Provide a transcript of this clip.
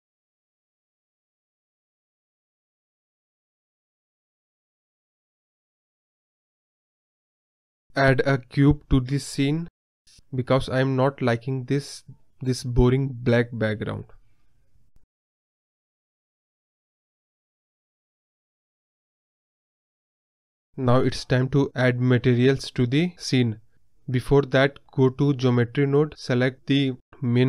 Add a cube to this scene because I am not liking this boring black background. Now it's time to add materials to the scene. Before that, go to geometry node, select the main